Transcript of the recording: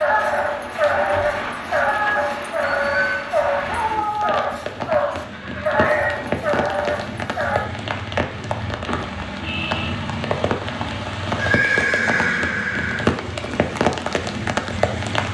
(no speech)